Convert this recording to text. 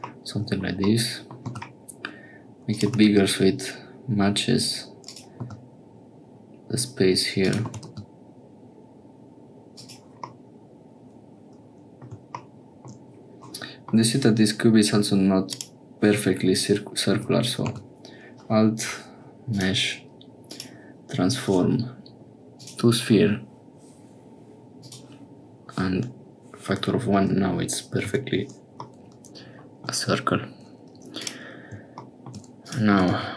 something like this. Make it bigger so it matches the space here. And you see that this cube is also not perfectly circular, so Alt Mesh Transform to Sphere, and factor of 1, now it's perfectly a circle. Now